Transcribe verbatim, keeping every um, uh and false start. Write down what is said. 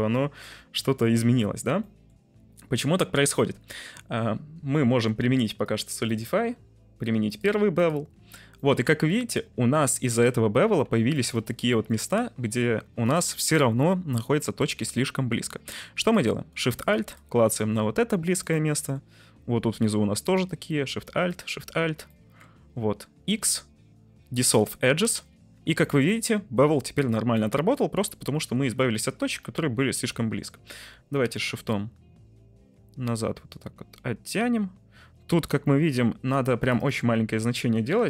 оно что-то изменилось, да? Почему так происходит? Мы можем применить пока что Solidify, применить первый bevel. Вот, и как вы видите, у нас из-за этого bevel появились вот такие вот места, где у нас все равно находятся точки слишком близко. Что мы делаем? Shift-Alt, клацаем на вот это близкое место. Вот тут внизу у нас тоже такие. Shift-Alt, Shift-Alt. Вот, X, Dissolve Edges. И как вы видите, bevel теперь нормально отработал, просто потому что мы избавились от точек, которые были слишком близко. Давайте с Shift-ом назад вот так вот оттянем. Тут, как мы видим, надо прям очень маленькое значение делать.